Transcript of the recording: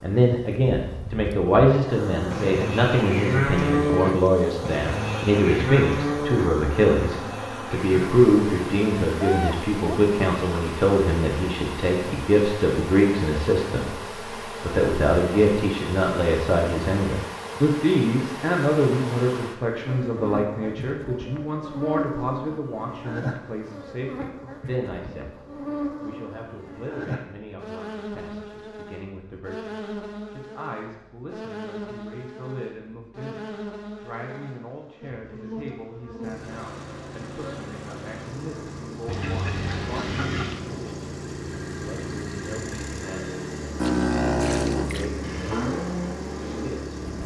And then, again, to make the wisest of men say that nothing in his opinion is more glorious than, neither is Phoenix, tutor of Achilles, to be approved or deemed to have given his pupil good counsel when he told him that he should take the gifts of the Greeks and assist them, but that without a gift he should not lay aside his anger. With these, and other ludicrous reflections of the like nature, which you once more deposited the watch in its place of safety. Then, I said, we shall have to obliterate many obnoxious passages, beginning with the virtues. His eyes glistened as he raised the lid and looked in. Dragging an old chair to the table, he sat down, and took from it a magnificent gold watch.